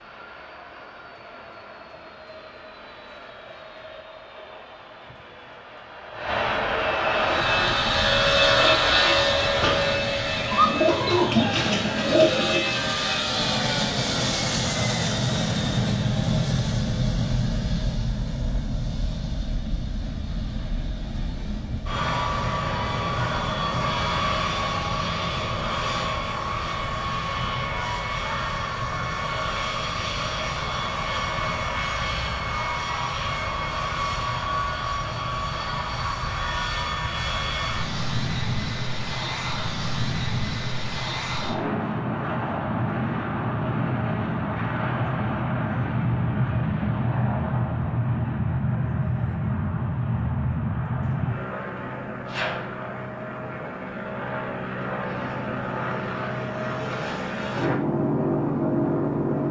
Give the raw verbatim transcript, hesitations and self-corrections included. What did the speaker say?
(no speech)